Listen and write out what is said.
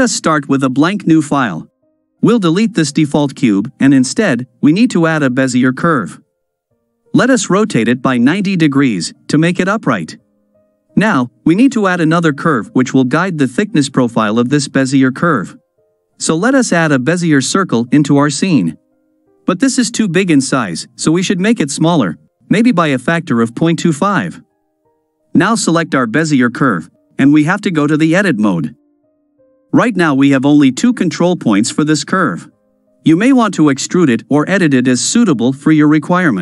Let's start with a blank new file. We'll delete this default cube, and instead, we need to add a Bezier curve. Let us rotate it by 90 degrees to make it upright. Now, we need to add another curve which will guide the thickness profile of this Bezier curve. So let us add a Bezier circle into our scene. But this is too big in size, so we should make it smaller, maybe by a factor of 0.25. Now select our Bezier curve, and we have to go to the edit mode. Right now we have only 2 control points for this curve. You may want to extrude it or edit it as suitable for your requirement.